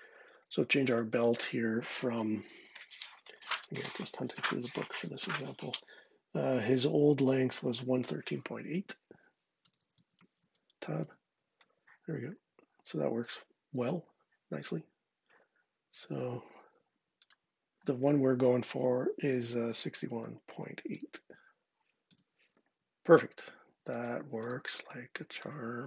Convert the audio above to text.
So change our belt here from, just hunting through the book for this example. His old length was 113.8. Tab. There we go. So that works well, nicely. So the one we're going for is 61.8. Perfect. That works like a charm.